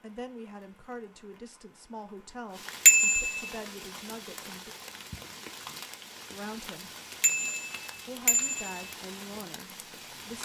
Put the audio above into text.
and then we had him carted to a distant small hotel and put to bed with his nuggets and around him. We'll have you back and your honor.